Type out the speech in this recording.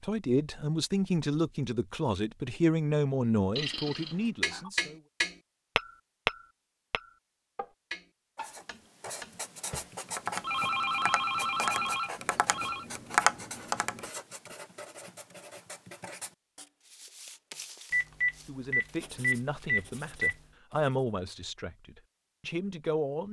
I did, and was thinking to look into the closet, but hearing no more noise, thought it needless, and so... Who was in a fit and knew nothing of the matter. I am almost distracted. Him to go on?